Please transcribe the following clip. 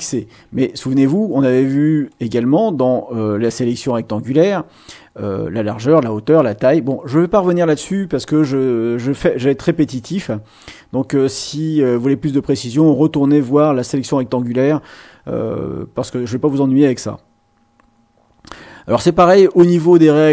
fixé. Mais souvenez-vous, on avait vu également dans la sélection rectangulaire la largeur, la hauteur, la taille. Bon, je ne vais pas revenir là-dessus parce que je vais être répétitif. Donc si vous voulez plus de précision, retournez voir la sélection rectangulaire parce que je ne vais pas vous ennuyer avec ça. Alors c'est pareil au niveau des règles.